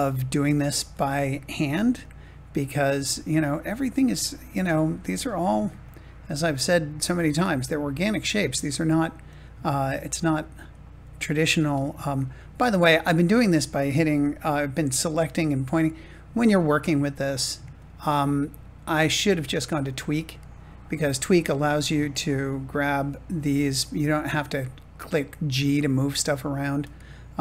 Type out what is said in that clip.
of doing this by hand, because, you know, everything is, you know, these are all, as I've said so many times, they're organic shapes. These are not, it's not traditional. By the way, I've been doing this by hitting, I've been selecting and pointing. When you're working with this, I should have just gone to tweak, because tweak allows you to grab these. You don't have to click G to move stuff around.